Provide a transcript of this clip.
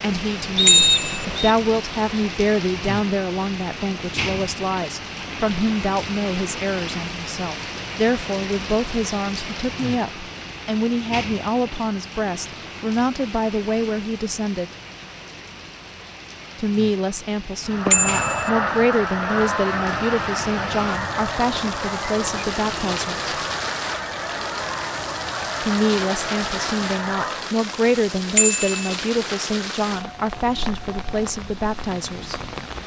And he to me, If thou wilt have me bear thee down there along that bank which lowest lies, from him thou'lt know his errors and himself. Therefore with both his arms he took me up, and when he had me all upon his breast, remounted by the way where he descended. To me less ample seemed they not, nor greater than those that in my beautiful St. John are fashioned for the place of the baptizer. To me less ample seemed they not, nor greater than those that in my beautiful St. John are fashioned for the place of the baptizers.